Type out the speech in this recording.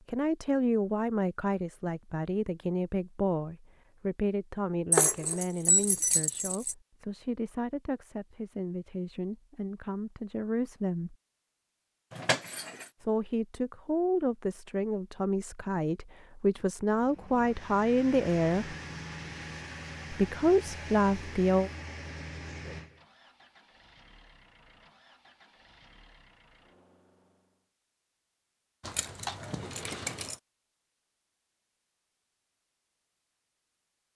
Can I tell you why my kite is like Buddy the guinea pig boy? Repeated Tommy like a man in a minstrel show. So she decided to accept his invitation and come to Jerusalem. So he took hold of the string of Tommy's kite, which was now quite high in the air. Because, laughed the old